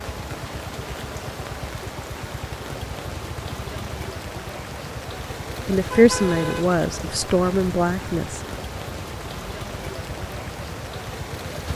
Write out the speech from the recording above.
And a fearsome night it was, of storm and blackness.